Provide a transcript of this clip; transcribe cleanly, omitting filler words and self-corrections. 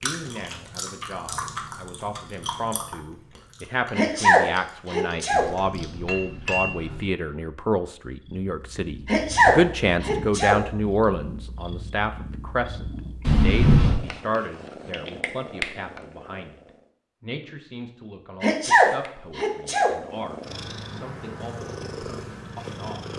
Being now out of a job, I was offered impromptu. It happened between the acts one night in the lobby of the old Broadway Theater near Pearl Street, New York City. A good chance to go down to New Orleans on the staff of the Crescent. Days to be started there with plenty of capital behind it. Nature seems to look on all this stuff poetry and art, something almost off and on.